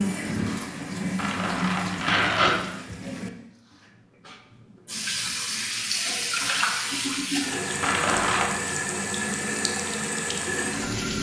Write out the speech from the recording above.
(no speech)